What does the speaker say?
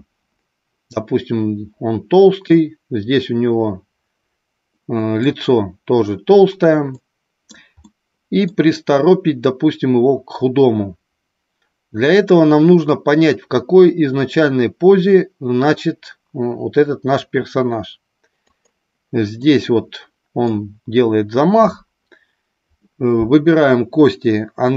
Допустим, он толстый. Здесь у него лицо тоже толстое. И присторопить, допустим, его к худому. Для этого нам нужно понять, в какой изначальной позе значит вот этот наш персонаж. Здесь вот он делает замах. Выбираем кости